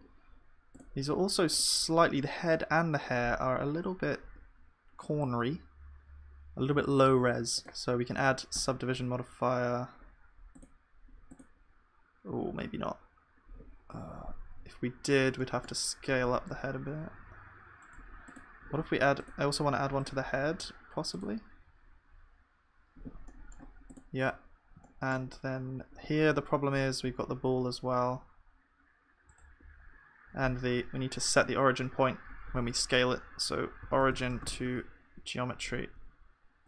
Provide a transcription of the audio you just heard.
These are also slightly, the head and the hair are a little bit cornery, a little bit low res, so we can add subdivision modifier. Oh, maybe not. If we did, we'd have to scale up the head a bit. What if we add, I also want to add one to the head, possibly. Yeah, and then here the problem is we've got the ball as well. And we need to set the origin point when we scale it. So origin to geometry